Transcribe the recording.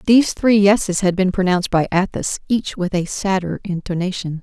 These 3 yeses had been pronounced by Athos, each with a sadder intonation.